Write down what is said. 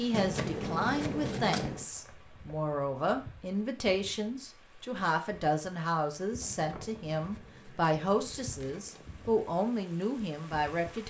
he has declined with thanks. Moreover, invitations to 6 houses sent to him by hostesses who only knew him by reputation